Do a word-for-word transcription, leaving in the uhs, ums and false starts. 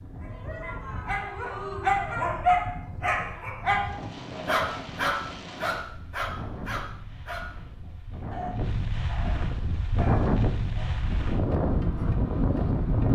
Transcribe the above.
(no speech)